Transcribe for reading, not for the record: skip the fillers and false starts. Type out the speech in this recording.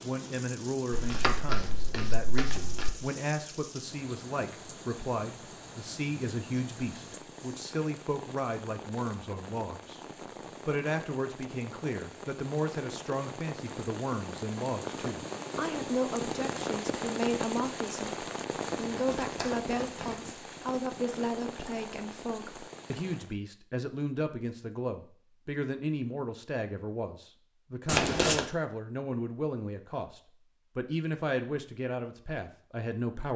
one eminent ruler of ancient times in that region, when asked what the sea was like, replied, "The sea is a huge beast, which silly folk ride like worms on logs." But it afterwards became clear that the Moors had a strong fancy for the worms and logs too. I have no objections to be made a Malthusian, and go back to La Belle Époque out of this leather plague and fog. A huge beast, as it loomed up against the glow, bigger than any mortal stag ever was, the kind of fellow traveller no one would willingly accost. But even if I had wished to get out of its path, I had no power